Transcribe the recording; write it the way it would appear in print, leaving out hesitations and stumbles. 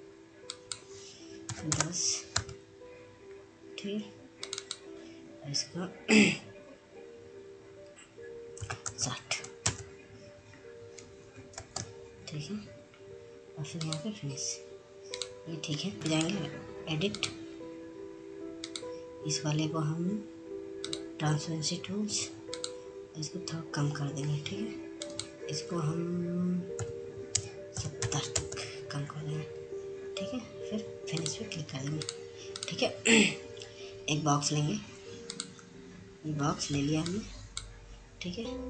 10 ठीक इसका 60 ठीक है। और फिर यहाँ पे फिनिश ये ठीक है। फिर जाएंगे एडिट, इस वाले को हम ट्रांसपेरेंसी टूल्स इसको थोड़ा कम कर देंगे ठीक है। इसको हम 70 तक कम कर देंगे ठीक है। फिर फिनिश पे क्लिक कर देंगे ठीक है। एक बॉक्स लेंगे, ये बॉक्स ले लिया हमने ठीक है।